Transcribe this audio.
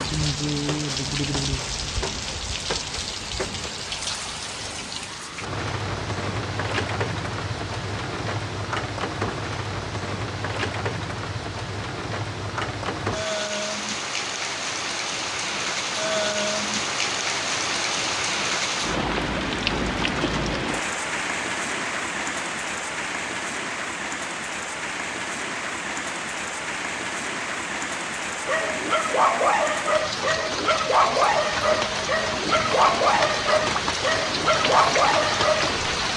(no speech)